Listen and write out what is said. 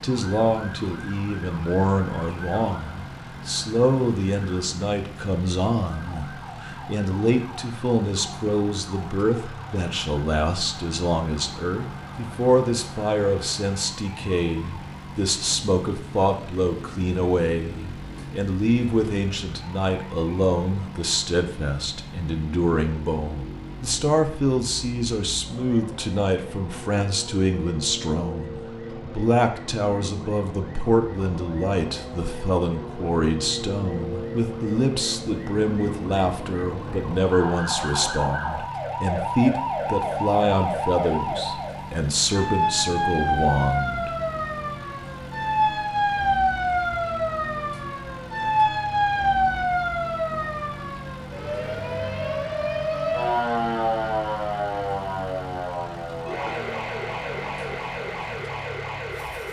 'Tis long till eve and morn are gone, slow the endless night comes on, and late to fullness grows the birth that shall last as long as earth. Before this fire of sense decay, this smoke of thought blow clean away, and leave with ancient night alone the steadfast and enduring bone. The star-filled seas are smooth tonight from France to England strown. Black towers above the Portland light the felon quarried stone, with lips that brim with laughter but never once respond, and feet that fly on feathers and serpent-circled wand.